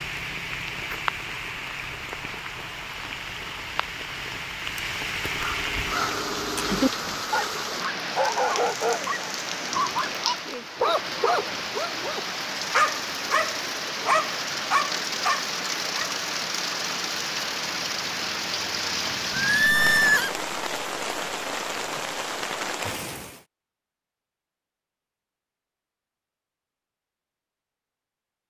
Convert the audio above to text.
(no speech)